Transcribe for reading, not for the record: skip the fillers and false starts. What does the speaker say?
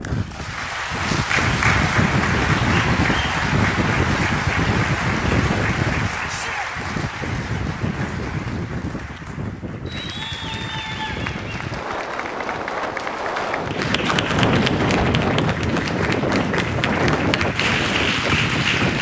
(no speech)